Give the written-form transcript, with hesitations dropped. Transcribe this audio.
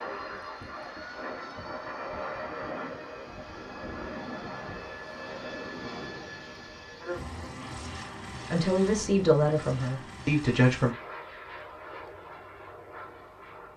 Until we received a letter from her. To judge from